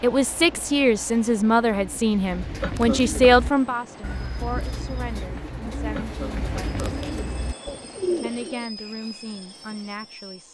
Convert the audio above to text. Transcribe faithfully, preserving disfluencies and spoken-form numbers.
It was six years since his mother had seen him when she sailed from Boston before it surrendered in seventeen twenty-six. And again the room seemed unnaturally